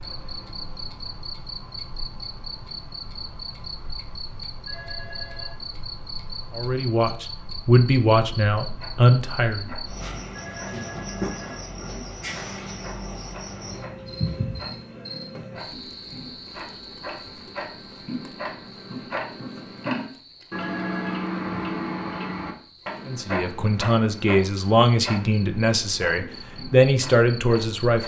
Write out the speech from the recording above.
Already watched. Would be watched now. Untiring. Of Quintana's gaze as long as he deemed it necessary. Then he started towards his rifle.